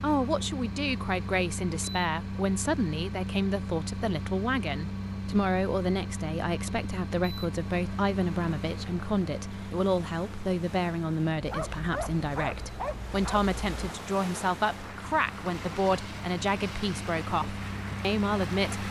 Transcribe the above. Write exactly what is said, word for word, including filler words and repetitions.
"Oh, what shall we do?" cried Grace in despair, when suddenly there came the thought of the little wagon. "Tomorrow or the next day I expect to have the records of both Ivan Abramovich and Condit. It will all help, though the bearing on the murder is perhaps indirect." When Tom attempted to draw himself up, crack went the board and a jagged piece broke off. "Aim, I'll admit,